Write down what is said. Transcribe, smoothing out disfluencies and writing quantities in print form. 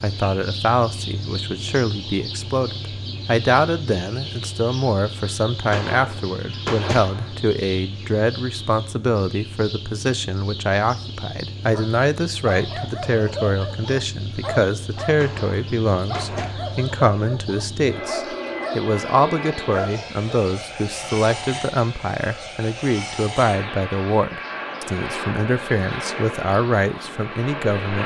I thought it a fallacy which would surely be exploded. I doubted then, and still more for some time afterward, when held to a dread responsibility for the position which I occupied. I denied this right to the territorial condition, because the territory belongs in common to the states. It was obligatory on those who selected the umpire and agreed to abide by the award, from interference with our rights from any government